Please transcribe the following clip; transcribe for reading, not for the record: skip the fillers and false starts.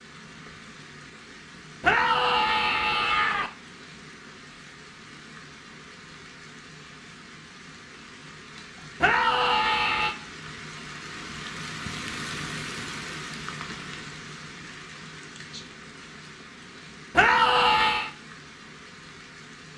(no speech)